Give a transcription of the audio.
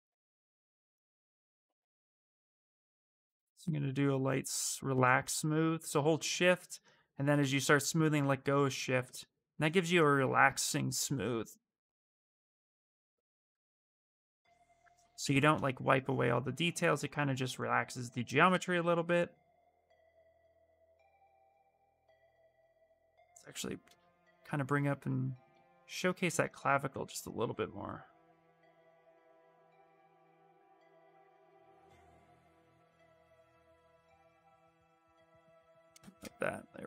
So I'm going to do a light relax smooth. So hold shift, and then as you start smoothing, let go of shift. And that gives you a relaxing smooth. So you don't like wipe away all the details. It kind of just relaxes the geometry a little bit. Let's actually kind of bring up and showcase that clavicle just a little bit more. Like that. There